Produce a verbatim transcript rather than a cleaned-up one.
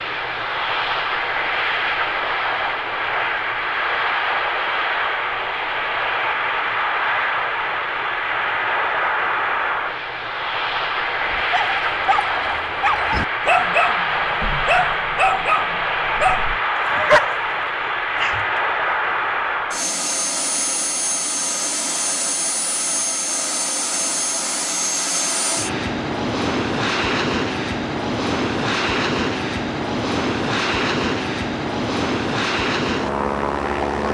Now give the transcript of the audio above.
(no speech)